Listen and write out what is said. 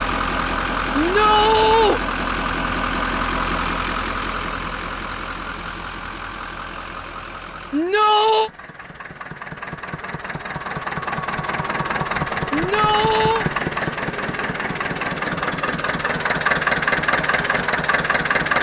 No! No! No!